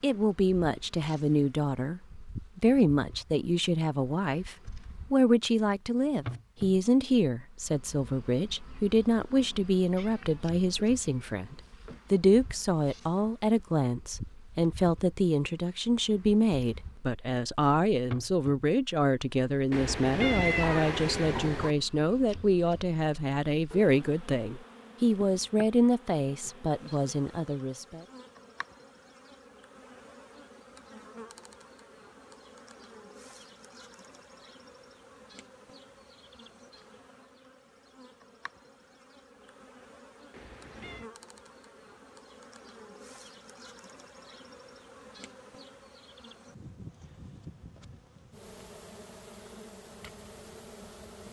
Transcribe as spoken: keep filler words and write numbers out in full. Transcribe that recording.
It will be much to have a new daughter, very much that you should have a wife. Where would she like to live? He isn't here, said Silverbridge, who did not wish to be interrupted by his racing friend. The Duke saw it all at a glance, and felt that the introduction should be made. But as I and Silverbridge are together in this matter, I thought I'd just let your Grace know that we ought to have had a very good thing. He was red in the face, but was in other respects.